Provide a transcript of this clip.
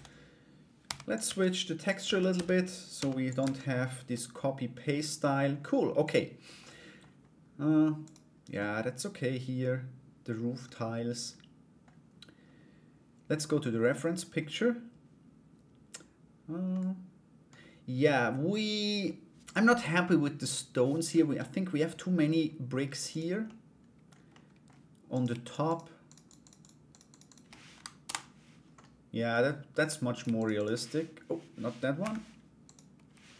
Let's switch the texture a little bit so we don't have this copy-paste style. Cool, okay. Yeah, that's okay here, the roof tiles. Let's go to the reference picture. Yeah, I'm not happy with the stones here. I think we have too many bricks here on the top. Yeah, that's much more realistic. Oh, not that one.